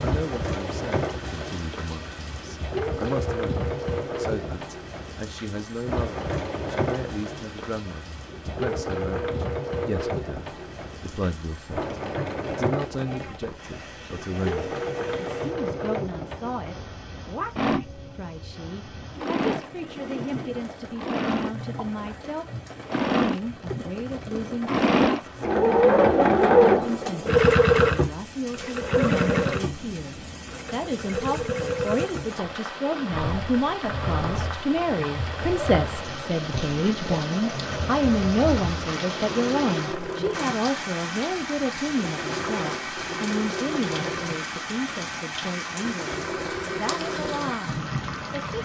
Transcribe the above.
I know what you said, continued Hermogenes. I must add, so that, as she has no mother, she may at least have a grandmother to bless her memory. Yes, madam, replied Villefort. It is not only projected, but arranged. As soon as Goguenard saw it, "What!" cried she, "has this creature the impudence to be better mounted than myself?" Then, afraid of losing the tasks for which he had intended, Graciosa was commanded to appear. "That is impossible, for it is the Duchess Grognon, whom I have promised to marry." "Princess," said the page, bowing, "I am in no one's service but your own." She had also a very good opinion of herself, and when any one opposed the Princess would say angrily, "That is a lie. The